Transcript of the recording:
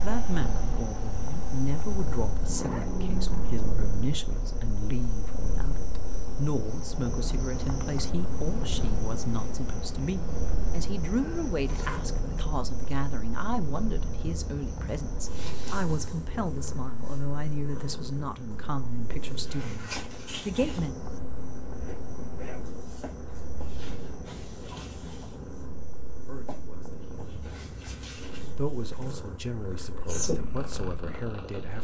That man or woman never would drop a cigarette case on his or her initials and leave without it, nor smoke a cigarette in a place he or she was not supposed to be. As he drew away to ask the cause of the gathering, I wondered at his early presence. I was compelled to smile, although I knew that this was not uncommon in picture studios. The gateman Though it was also generally supposed that whatsoever Herod did after